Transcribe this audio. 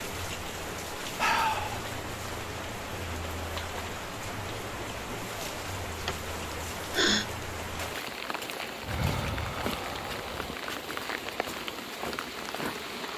(no speech)